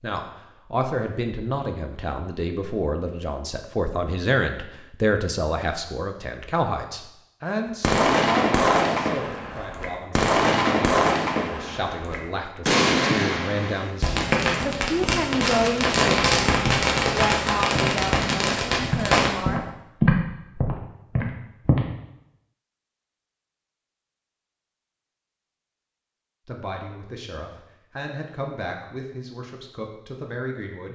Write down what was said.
Now, Arthur had been to Nottingham Town the day before Little John set forth on his errand, there to sell 60 of tanned cowhides. "And so cried Robin, shouting with laughter, so the tears ran down his cheeks. "But who can go to let on without noticing her remark?" Abiding with the Sheriff, and had come back with his worship's cook to the merry greenwood.